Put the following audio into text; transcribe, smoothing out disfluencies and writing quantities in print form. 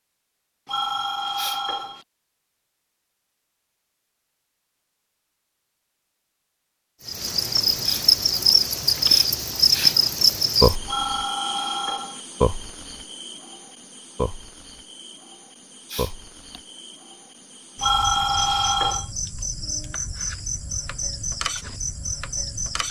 (no speech)